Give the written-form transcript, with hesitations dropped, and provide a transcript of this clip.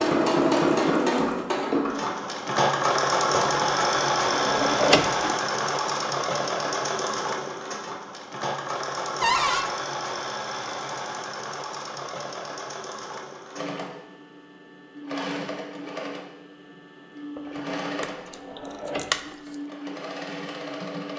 (no speech)